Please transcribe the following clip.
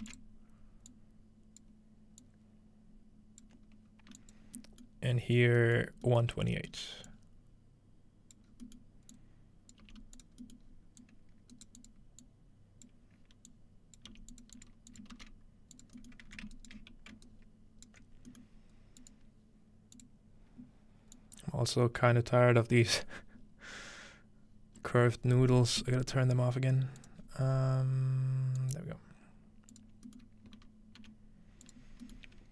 And here 128. I'm also kind of tired of these curved noodles. I gotta turn them off again. There we go.